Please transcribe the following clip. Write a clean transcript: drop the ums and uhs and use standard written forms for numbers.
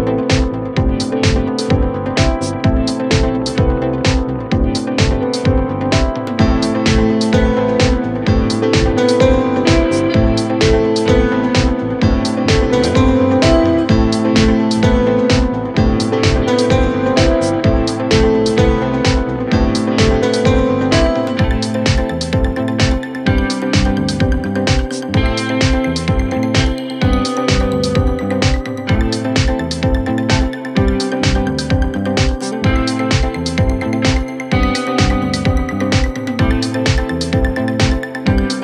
(no speech)